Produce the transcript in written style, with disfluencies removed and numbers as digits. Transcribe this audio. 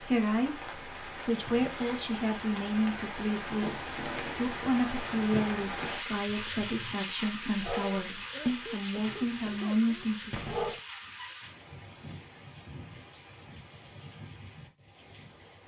Her eyes, which were all she had remaining to plead with, took on a peculiar look of quiet satisfaction and power, and working harmoniously together.